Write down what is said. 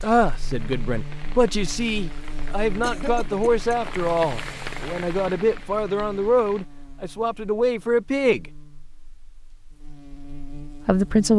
"Ah," said Gudbrand, "but you see, I've not got the horse after all. When I got a bit farther on the road, I swapped it away for a pig." Of the Prince of